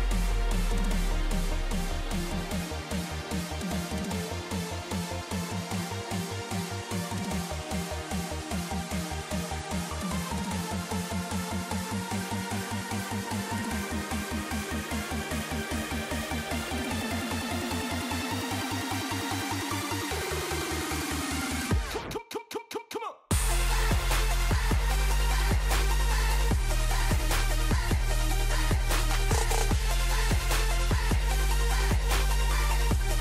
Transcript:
(no speech)